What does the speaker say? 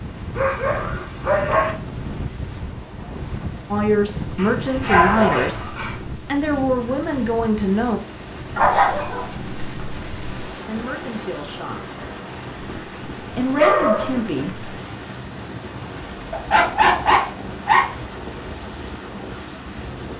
lawyers, merchants, and writers, and there were women going to noble and mercantile shops. In Rapid Tempe,